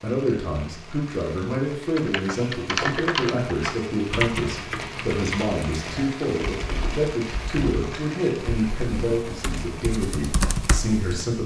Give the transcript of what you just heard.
At other times, Hoopdriver might have further resented the careful efforts of the apprentice, but his mind was too full that the tutor would hit any petty delicacies of Gamerby, seeing her sympathetic